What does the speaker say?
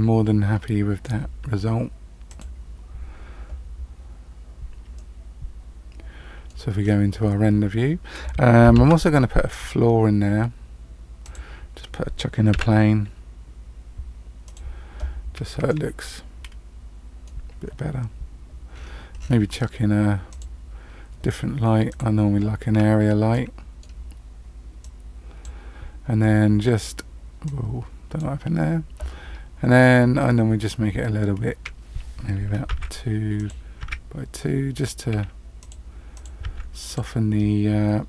More than happy with that result. So if we go into our render view, I'm also going to put a floor in there. Just chuck in a plane, just so it looks a bit better. Maybe chuck in a different light. I normally like an area light, and then just don't know what happened there. And then I normally just make it a little bit, maybe about 2 by 2, just to soften the